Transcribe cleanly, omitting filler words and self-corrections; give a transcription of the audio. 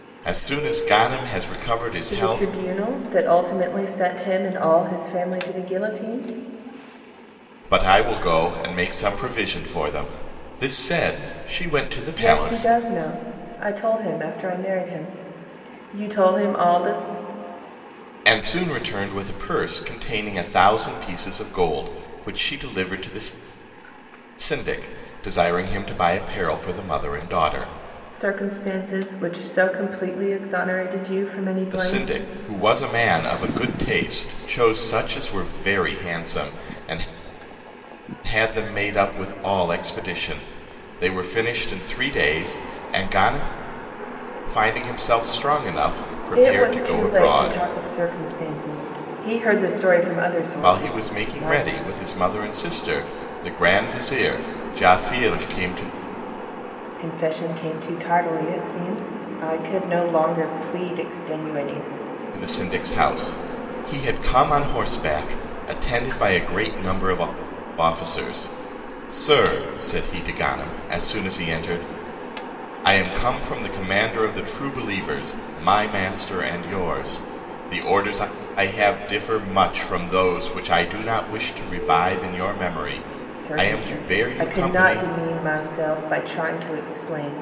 As soon as Ghanem has recovered his health, the tribunal that ultimately sent him and all his family to the guillotine. But I will go and make some provision for them. This said, she went to the palace. Yes, he does know. I told him after I married him. You told him all this? And soon returned with a purse containing 1,000 pieces of gold, which she delivered to the syndic, desiring him to buy apparel for the mother and daughter. Circumstances which so completely exonerated you from any blame? The syndic, who was a man of a good taste, chose such as were very handsome, and had them made up with all expedition. They were finished in 3 days, and Ghanem, finding himself strong enough, prepared to go abroad. It was too late to talk of circumstances. He heard the story from other sources. While he was making ready with his mother and sister, the Grand Vizier, Jafir, came to... Confession came too tardily, it seems. I could no longer plead extenuating to the syndic's house. He had come on horseback, attended by a great number of officers. "Sir," said he to Ghanem, as soon as he entered, "I am come from the commander of the true believers, my master and yours. The orders I have differ much from those which I do not wish to revive in your memory. I am to bear your company." I could not demean myself by trying to explain.